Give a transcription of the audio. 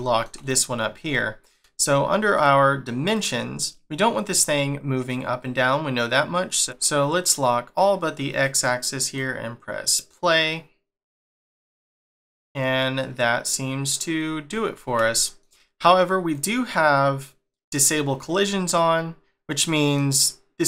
locked this one up here. So under our dimensions, we don't want this thing moving up and down. We know that much. So let's lock all but the x-axis here and press play. And that seems to do it for us. However, we do have disable collisions on, which means this